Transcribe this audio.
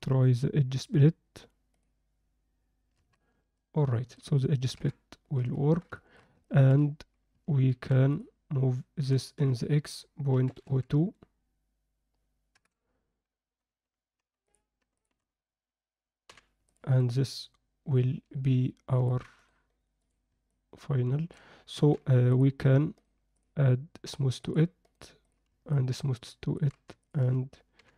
try the edge split. Alright, so the edge split will work, and we can move this in the X 0.02. And this will be our final. So we can add smooth to it, and smooth to it, and